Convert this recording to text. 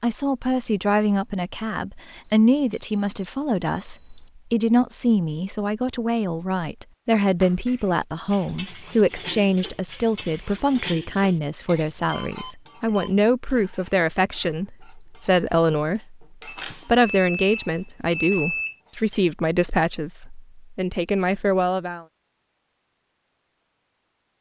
I saw Percy driving up in a cab, and knew that he must have followed us. He did not see me, so I got away all right." There had been people at the home who exchanged a stilted, perfunctory kindness for their salaries. "I want no proof of their affection," said Elinor, "but of their engagement I do. Received my dispatches, and taken my farewell of Alan."